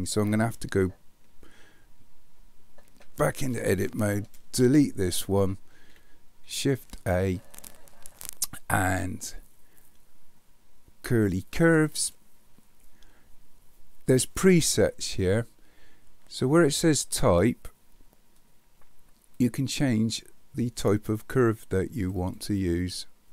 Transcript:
So I'm going to have to go back into edit mode, delete this one, Shift A, and curly curves. There's presets here, so where it says type, you can change the type of curve that you want to use.